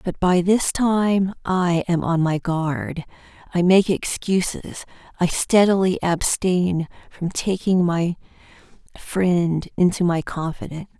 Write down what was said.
But by this time, I am on my guard. I make excuses. I steadily abstain from taking my friend into my confidence.